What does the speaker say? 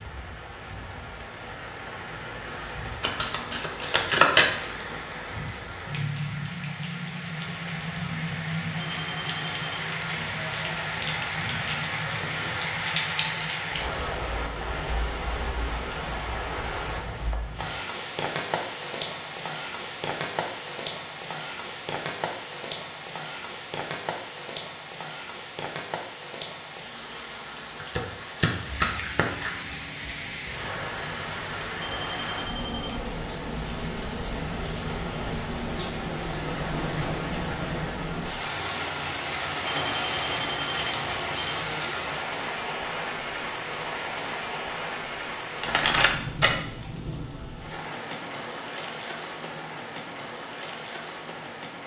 (no speech)